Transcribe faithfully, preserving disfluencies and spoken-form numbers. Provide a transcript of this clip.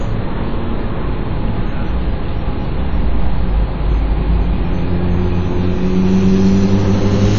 (no speech)